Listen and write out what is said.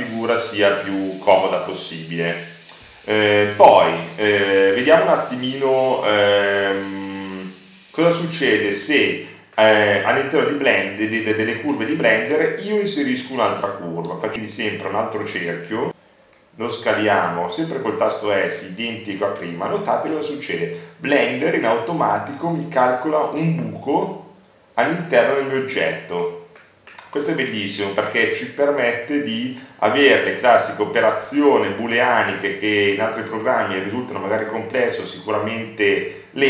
figura sia più comoda possibile. Poi vediamo un attimino cosa succede se all'interno di Blender, delle curve di Blender, io inserisco un'altra curva. Quindi sempre un altro cerchio, lo scaliamo sempre col tasto S identico a prima. Notate cosa succede: Blender in automatico mi calcola un buco all'interno del mio oggetto. Questo è bellissimo perché ci permette di avere le classiche operazioni booleaniche che in altri programmi risultano magari complesse o sicuramente lente,